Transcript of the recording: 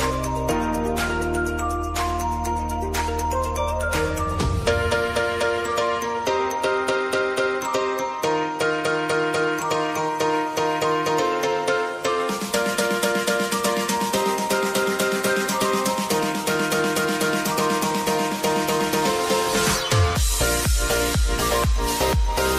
(no speech)